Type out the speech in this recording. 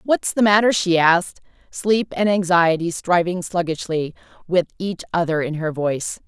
"What's the matter?" she asked, sleep and anxiety striving sluggishly with each other in her voice.